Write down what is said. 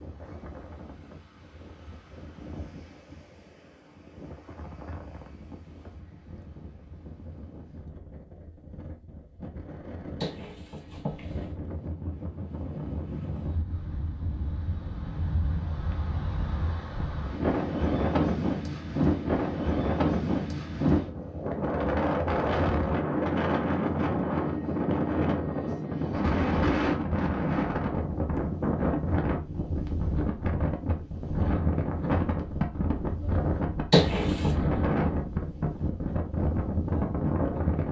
(no speech)